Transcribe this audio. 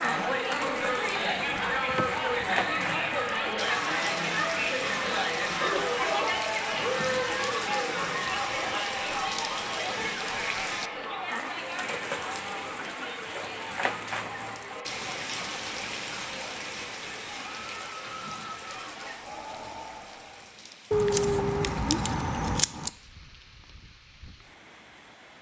(no speech)